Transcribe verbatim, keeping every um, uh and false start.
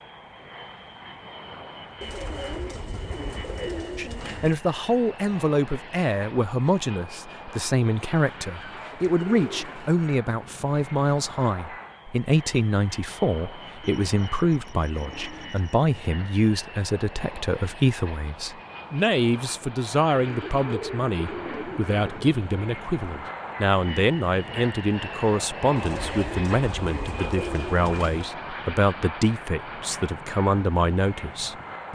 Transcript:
And if the whole envelope of air were homogeneous, the same in character, it would reach only about five miles high. In eighteen ninety-four, it was improved by Lodge and by him used as a detector of ether waves. Knaves for desiring the public's money without giving them an equivalent. Now and then I've entered into correspondence with the management of the different railways about the defects that have come under my notice.